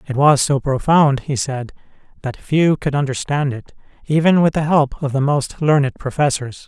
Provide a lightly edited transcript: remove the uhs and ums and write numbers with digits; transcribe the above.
It was so profound, he said, that few could understand it, even with the help of the most learned professors.